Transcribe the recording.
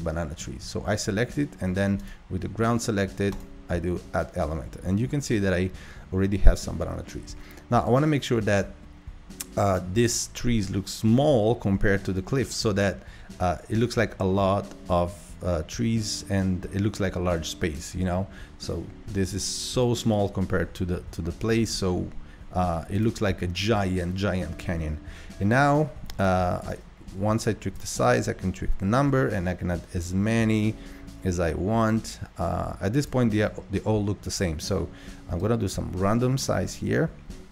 banana trees. So I select it, and then with the ground selected, I do add element, and you can see that I already have some banana trees. Now I want to make sure that these trees look small compared to the cliff, so that it looks like a lot of trees and it looks like a large space, you know. So this is so small compared to the place, so it looks like a giant canyon. And now once I tweak the size, I can tweak the number, and I can add as many as I want. At this point they all look the same, so I'm gonna do some random size here,